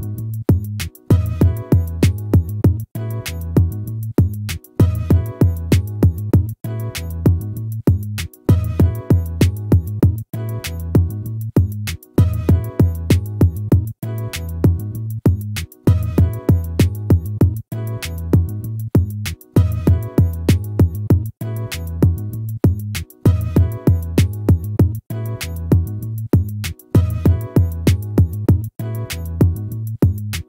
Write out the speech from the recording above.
(no speech)